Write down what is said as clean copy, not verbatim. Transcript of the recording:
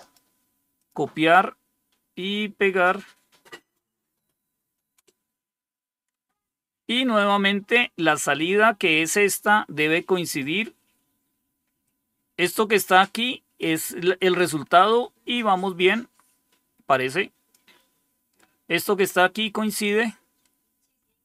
copiar y pegar. Y nuevamente la salida, que es esta, debe coincidir. Esto que está aquí es el resultado y vamos bien, parece. Esto que está aquí coincide.